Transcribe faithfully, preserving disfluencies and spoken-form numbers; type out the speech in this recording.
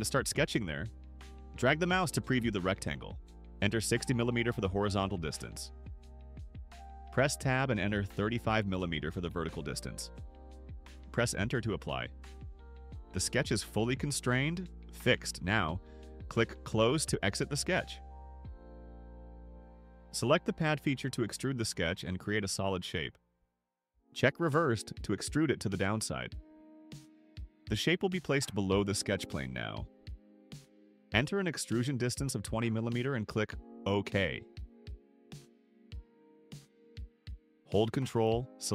To start sketching there, drag the mouse to preview the rectangle. Enter sixty millimeters for the horizontal distance. Press Tab and enter thirty-five millimeters for the vertical distance. Press Enter to apply. The sketch is fully constrained, fixed. Now, click Close to exit the sketch. Select the pad feature to extrude the sketch and create a solid shape. Check Reversed to extrude it to the downside. The shape will be placed below the sketch plane now. Enter an extrusion distance of twenty millimeters and click OK. Hold Control, select